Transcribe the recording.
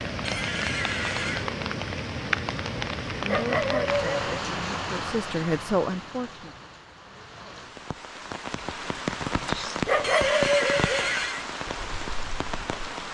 And I was quite sad that her sister had so unfortunately.